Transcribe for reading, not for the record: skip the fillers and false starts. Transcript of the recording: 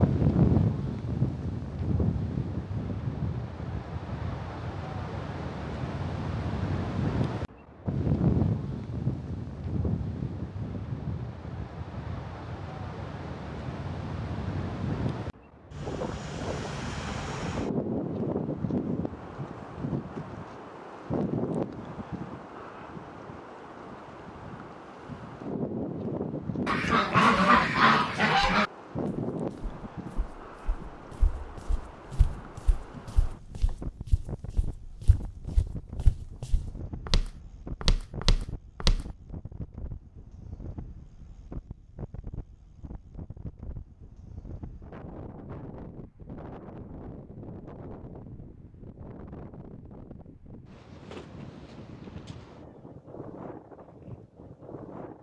(no speech)